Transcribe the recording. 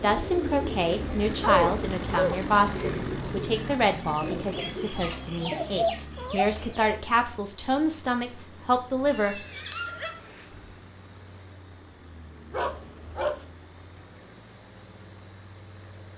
Thus in croquet, no child in a town near Boston would take the red ball because it was supposed to mean hate. Mare's cathartic capsules tone the stomach, help the liver,